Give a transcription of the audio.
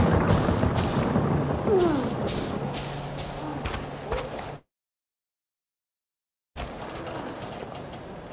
(no speech)